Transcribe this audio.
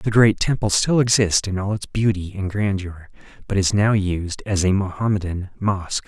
The great temple still exists in all its beauty and grandeur, but is now used as a Mohammedan mosque.